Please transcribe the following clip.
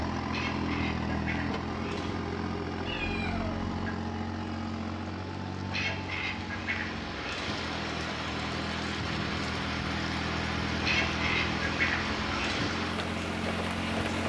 (no speech)